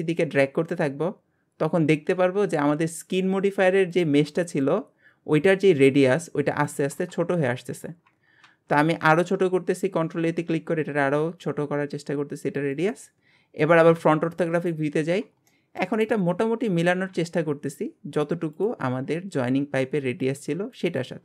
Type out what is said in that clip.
দিকে ড্র্যাগ করতে থাকবো তখন দেখতে পারবো যে আমাদের স্কিন মডিফায়ারের যে মেশটা ছিল ওইটার যে রেডিয়াস ওইটা আস্তে আস্তে ছোটো হয়ে আসতেছে। তো আমি আরও ছোটো করতেছি, কন্ট্রোল এতে ক্লিক করে এটা আরও ছোটো করার চেষ্টা করতেছি এটা রেডিয়াস। এবার আবার ফ্রন্ট অর্থোগ্রাফিক ভিউতে যাই। এখন এটা মোটামুটি মিলানোর চেষ্টা করতেছি যতটুকু আমাদের জয়েনিং পাইপের রেডিয়াস ছিল সেটার সাথে।